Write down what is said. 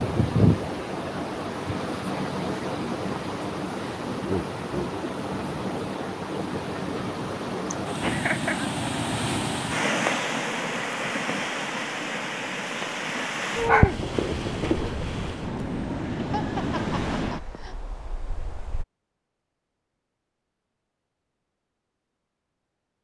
(no speech)